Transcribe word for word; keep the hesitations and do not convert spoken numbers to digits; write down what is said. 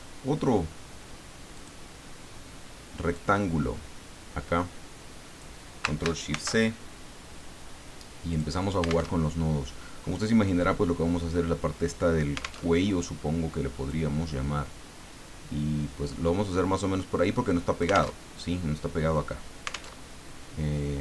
otro rectángulo acá, control shift C, y empezamos a jugar con los nodos. Como usted se imaginará, pues lo que vamos a hacer es la parte esta del cuello, supongo que le podríamos llamar, y pues lo vamos a hacer más o menos por ahí porque no está pegado, ¿sí? No está pegado acá. Eh,